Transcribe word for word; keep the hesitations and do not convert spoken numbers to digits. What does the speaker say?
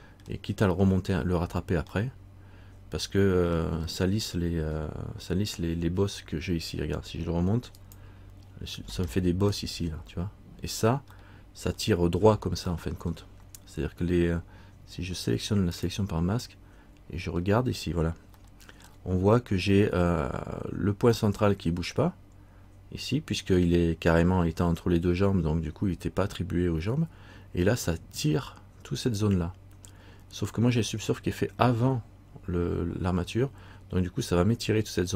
Et quitte à le remonter, le rattraper après. Parce que euh, ça lisse les, euh, ça lisse les, les bosses que j'ai ici. Regarde, si je le remonte, ça me fait des bosses ici, là, tu vois. Et ça, ça tire droit comme ça en fin de compte. C'est-à-dire que les, euh, si je sélectionne la sélection par masque, et je regarde ici, voilà. On voit que j'ai euh, le point central qui ne bouge pas, ici, puisqu'il est carrément étant entre les deux jambes, donc du coup il n'était pas attribué aux jambes. Et là, ça tire toute cette zone-là. Sauf que moi j'ai le subsurf qui est fait avant l'armature, donc du coup ça va m'étirer toute cette zone.